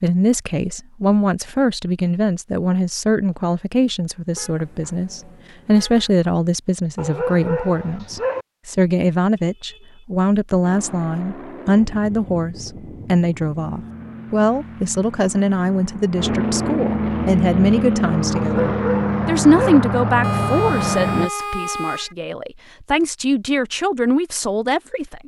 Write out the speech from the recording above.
But in this case, one wants first to be convinced that one has certain qualifications for this sort of business, and especially that all this business is of great importance. Sergei Ivanovich wound up the last line, untied the horse, and they drove off. Well, this little cousin and I went to the district school and had many good times together. There's nothing to go back for, said Miss Peasemarsh gaily. Thanks to you dear children, we've sold everything.